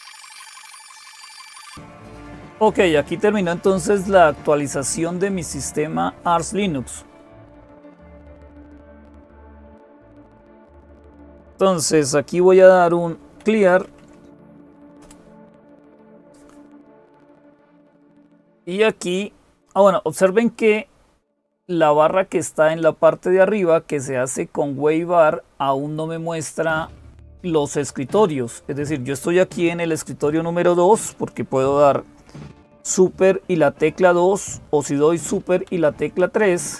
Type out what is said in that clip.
Ok, aquí terminó entonces la actualización de mi sistema Arch Linux. Entonces aquí voy a dar un clear. Y aquí, bueno, observen que la barra que está en la parte de arriba, que se hace con Waybar, aún no me muestra los escritorios. Es decir, yo estoy aquí en el escritorio número 2 porque puedo dar Super y la tecla 2, o si doy Super y la tecla 3,